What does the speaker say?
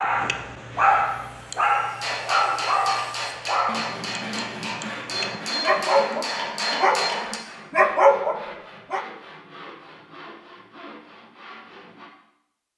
(no speech)